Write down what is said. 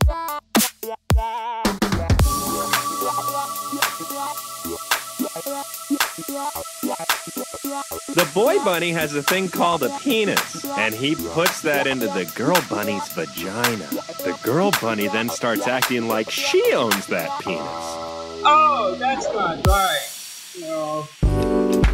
The boy bunny has a thing called a penis, and he puts that into the girl bunny's vagina. The girl bunny then starts acting like she owns that penis. Oh, that's not right. No.